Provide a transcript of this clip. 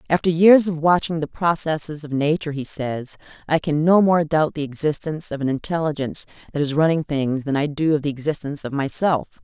After years of watching the processes of nature, he says, I can no more doubt the existence of an intelligence that is running things than I do of the existence of myself.